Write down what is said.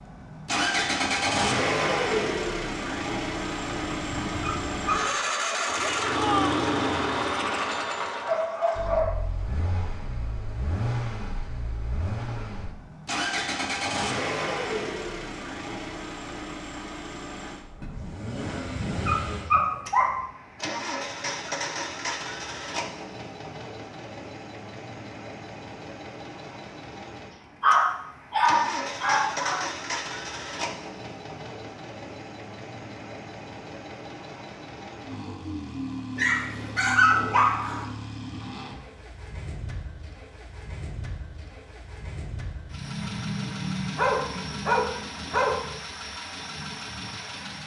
(no speech)